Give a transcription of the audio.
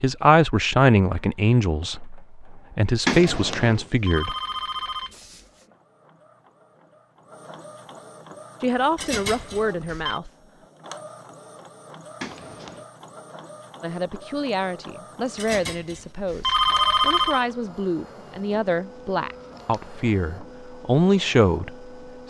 His eyes were shining like an angel's, and his face was transfigured. She had often a rough word in her mouth. It had a peculiarity, less rare than it is supposed. One of her eyes was blue, and the other black. Fear only showed,